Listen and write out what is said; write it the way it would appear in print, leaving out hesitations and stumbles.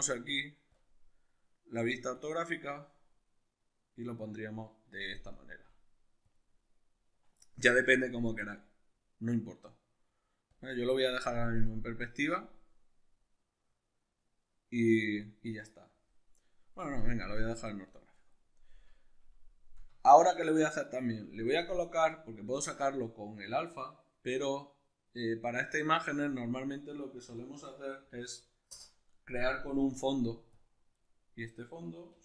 aquí la vista ortográfica y lo pondríamos de esta manera. Ya depende como queráis, no importa. Yo lo voy a dejar ahora mismo en perspectiva y ya está. Bueno, no, venga, lo voy a dejar en ortográfico. Ahora, ¿qué le voy a hacer también? Le voy a colocar, porque puedo sacarlo con el alfa, pero para estas imágenes normalmente lo que solemos hacer es crear con un fondo. Y este fondo